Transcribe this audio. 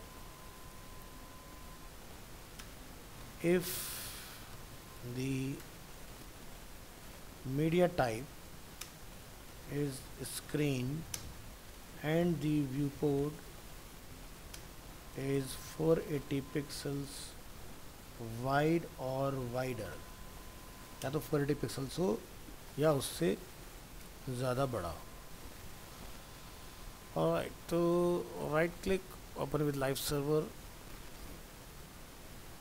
if the media type is screen and the viewport is 480 pixels wide or wider, या तो 480 pixels हो या उससे ज़्यादा बड़ा। ऑलराइट, तो right click, open with live server,